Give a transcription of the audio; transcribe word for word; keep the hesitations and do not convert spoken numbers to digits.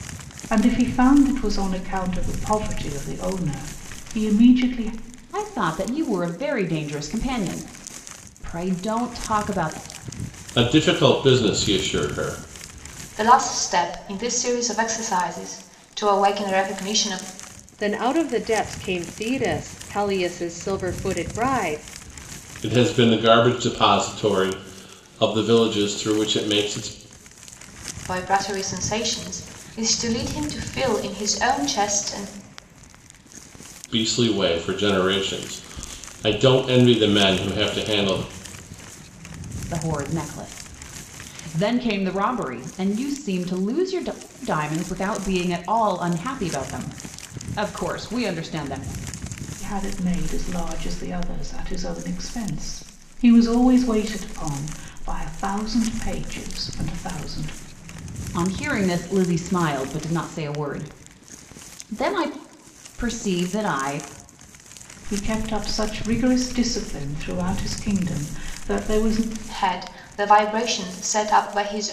and if he found it was on account of the poverty of the owner, he immediately... I thought that you were a very dangerous companion. Pray don't talk about that. A difficult business, he assured her. The last step in this series of exercises to awaken a recognition of... Then out of the depths came Thetis, Peleus's silver-footed bride. It has been the garbage depository of the villages through which it makes its vibratory sensations, is to lead him to feel in his own chest and beastly way for generations. I don't envy the men who have to handle the horrid necklace. Then came the robbery, and you seemed to lose your di diamonds without being at all unhappy about them. Of course, we understand that. He had it made as large as the others at his own expense. He was always waited upon by a thousand pages and a thousand. On hearing this, Lizzie smiled, but did not say a word. Then I perceived that I... He kept up such rigorous discipline throughout his kingdom that there was... had the vibration set up by his